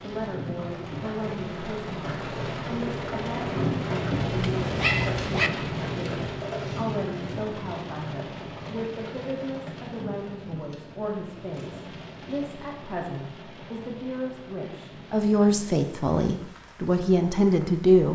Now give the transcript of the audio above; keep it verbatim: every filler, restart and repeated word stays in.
the letterboard, or writing a postcard. It was a bad time for the nurses, but Susan persevered, already so held by her, with the vividness of the writer's voice or his face. This, at present, is the dearest wish of yours faithfully. What he intended to do